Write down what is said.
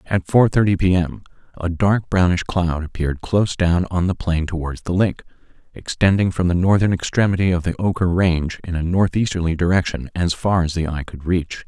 At 4:30 p.m., a dark brownish cloud appeared close down on the plain towards the lake, extending from the northern extremity of the Oquirrh Range in a northeasterly direction as far as the eye could reach.